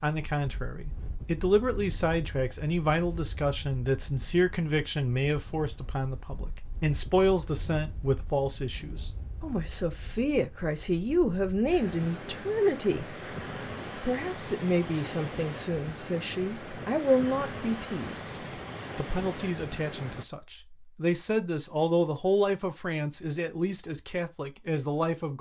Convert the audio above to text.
On the contrary, it deliberately sidetracks any vital discussion that sincere conviction may have forced upon the public, and spoils the scent with false issues. Oh, my Sophia, cries he, you have named an eternity. Perhaps it may be something soon, says she. I will not be teased. The penalties attaching to such. They said this although the whole life of France is at least as Catholic as the life of